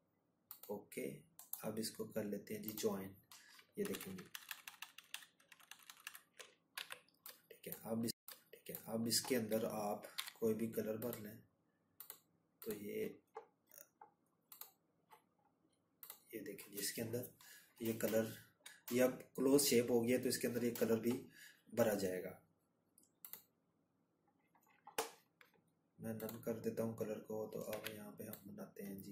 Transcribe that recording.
Okay, अब इसको कर लेते हैं जी ज्वाइन। ये देखेंगे, ठीक है। अब इसके अंदर आप कोई भी कलर भर लें। तो ये देखिए इसके अंदर ये कलर, ये अब क्लोज शेप हो गया तो इसके अंदर ये कलर भी भरा जाएगा। मैं नन कर देता हूँ कलर को। तो अब यहाँ पे हम बनाते हैं जी